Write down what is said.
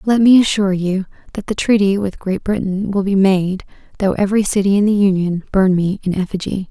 Let me assure you that the treaty with Great Britain will be made, though every city in the Union burn me in effigy.